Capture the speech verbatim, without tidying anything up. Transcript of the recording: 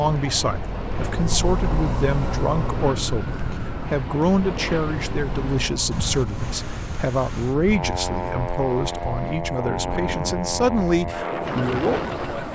long beside them, have consorted with them drunk or sober, have grown to cherish their delicious absurdities, have outrageously imposed on each other's patience, and suddenly we awoke.